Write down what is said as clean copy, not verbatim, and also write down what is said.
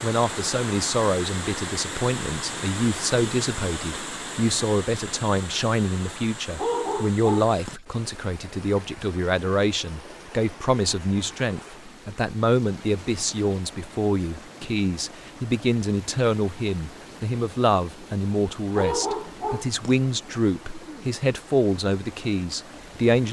When after so many sorrows and bitter disappointments, a youth so dissipated, you saw a better time shining in the future, when your life, consecrated to the object of your adoration, gave promise of new strength, at that moment the abyss yawns before you. Keys, he begins an eternal hymn, the hymn of love and immortal rest. But his wings droop, his head falls over the keys. The angel